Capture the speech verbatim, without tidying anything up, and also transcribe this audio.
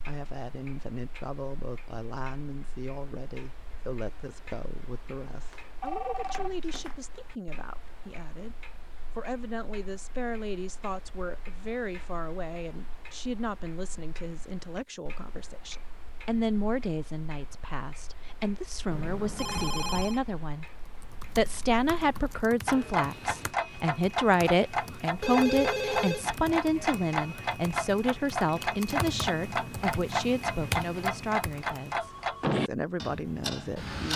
I have had infinite trouble both by land and sea already, so let this go with the rest. I wonder what your ladyship is thinking about, he added, for evidently this fair lady's thoughts were very far away, and she had not been listening to his intellectual conversation. And then more days and nights passed, and this rumor was succeeded by another one, that Stana had procured some flax, and had dried it, and combed it, and spun it into linen, and sewed it herself into the shirt of which she had spoken over the strawberry beds. And everybody knows it.